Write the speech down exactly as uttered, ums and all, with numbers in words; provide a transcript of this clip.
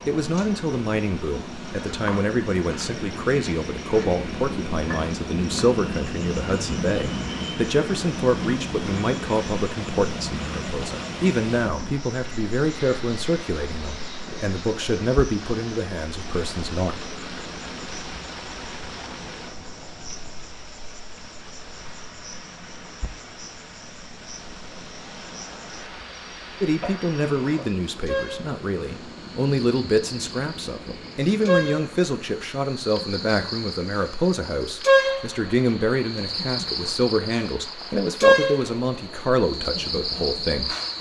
It was not until the mining boom, at the time when everybody went simply crazy over the cobalt and porcupine mines of the new silver country near the Hudson Bay, that Jefferson Thorpe reached what we might call public importance in the proposal. Even now, people have to be very careful in circulating them, and the book should never be put into the hands of persons not. Pity people never read the newspapers, not really. Only little bits and scraps of them. And even when young Fizzlechip shot himself in the back room of the Mariposa House, Mister Gingham buried him in a casket with silver handles, and it was felt that there was a Monte Carlo touch about the whole thing.